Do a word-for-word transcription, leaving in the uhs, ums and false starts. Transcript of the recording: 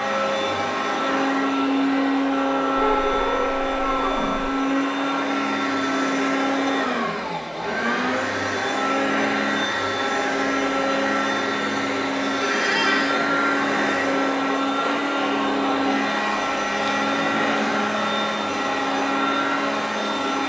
(no speech)